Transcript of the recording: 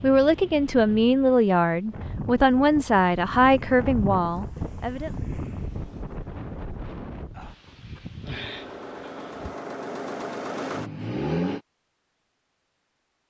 We were looking into a mean little yard, with on one side a high curving wall, evidently